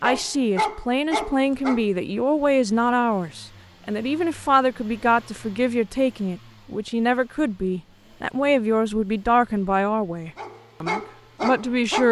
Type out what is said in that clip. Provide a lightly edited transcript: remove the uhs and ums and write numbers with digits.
I see as plain can be that your way is not ours, and that even if Father could be got to forgive your taking it, which he never could be, that way of yours would be darkened by our way. But to be sure,